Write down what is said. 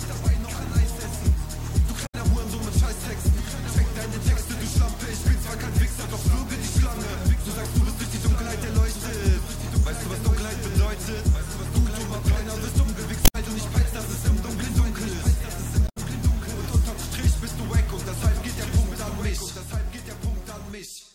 (no speech)